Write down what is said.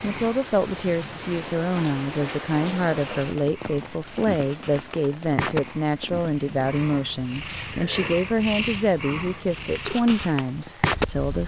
Matilda felt the tears suffuse her own eyes as the kind heart of her late faithful slave thus gave vent to its natural and devout emotions, and she gave her hand to Zebby, who kissed it 20 times. Matilda